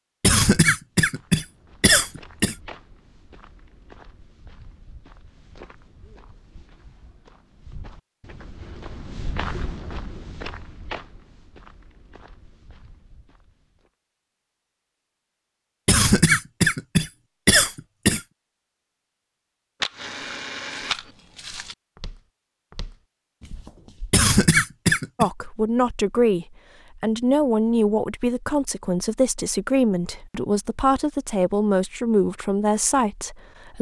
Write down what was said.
Brock would not agree, and no one knew what would be the consequence of this disagreement. It was the part of the table most removed from their sight,